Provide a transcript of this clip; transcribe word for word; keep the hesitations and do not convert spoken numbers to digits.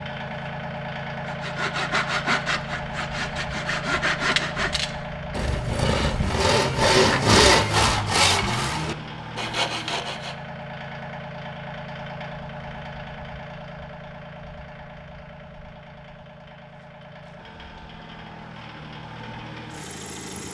(no speech)